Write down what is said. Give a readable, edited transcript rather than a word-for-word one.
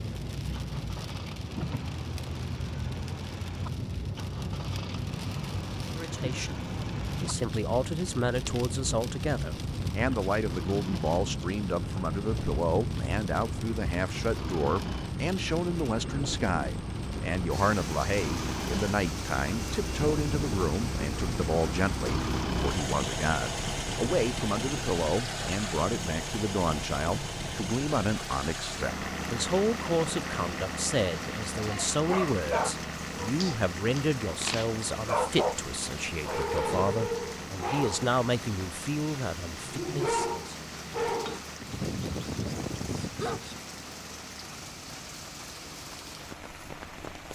Irritation. He simply altered his manner towards us altogether. And the light of the golden ball streamed up from under the pillow and out through the half-shut door and shone in the western sky. And Johanna Blahe, in the night-time, tiptoed into the room and took the ball gently, for he was a god, away from under the pillow and brought it back to the Dawnchild to gleam on an onyx step. His whole course of conduct said, as though in so many words, "You have rendered yourselves unfit to associate with your father, and he is now making you feel that unfitness."